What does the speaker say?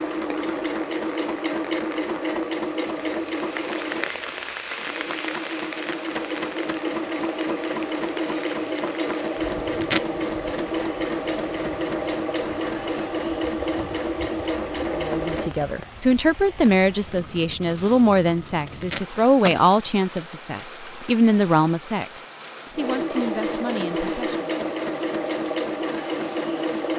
Together. To interpret the marriage association as little more than sex is to throw away all chance of success, even in the realm of sex. She wants to invest money in professional.